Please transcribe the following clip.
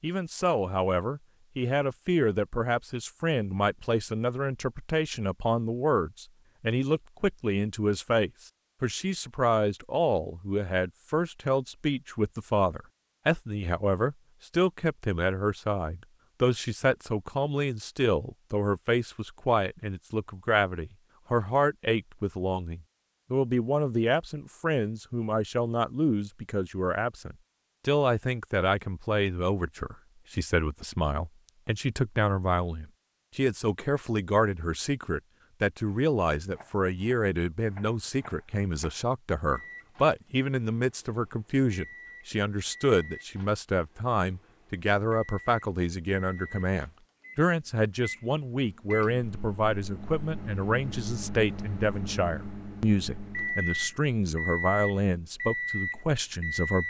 Even so, however, he had a fear that perhaps his friend might place another interpretation upon the words, and he looked quickly into his face, for she surprised all who had first held speech with the father. Ethne, however, still kept him at her side, though she sat so calmly and still, though her face was quiet in its look of gravity, her heart ached with longing. "You will be one of the absent friends whom I shall not lose because you are absent. Still I think that I can play the overture," she said with a smile, and she took down her violin. She had so carefully guarded her secret that to realize that for a year it had been no secret came as a shock to her. But even in the midst of her confusion, she understood that she must have time to gather up her faculties again under command. Durrance had just 1 week wherein to provide his equipment and arrange his estate in Devonshire. Music and the strings of her violin spoke to the questions of her